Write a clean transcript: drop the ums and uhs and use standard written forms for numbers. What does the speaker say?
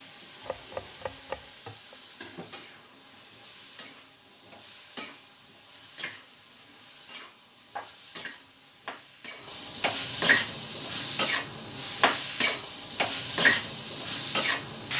(no speech)